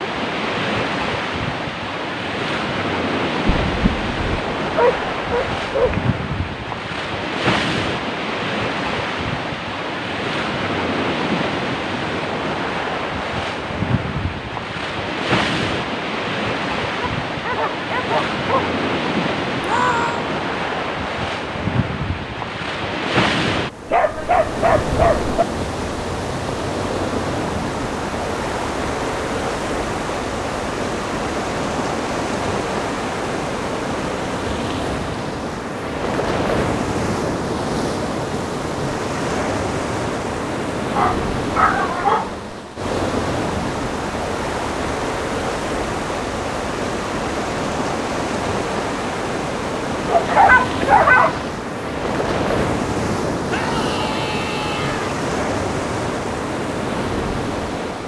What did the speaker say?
(no speech)